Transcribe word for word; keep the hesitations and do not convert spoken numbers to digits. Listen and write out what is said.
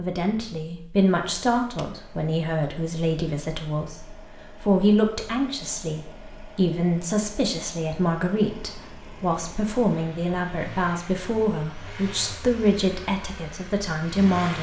evidently been much startled when he heard who his lady visitor was, for he looked anxiously, even suspiciously at Marguerite, whilst performing the elaborate bows before her which the rigid etiquette of the time demanded.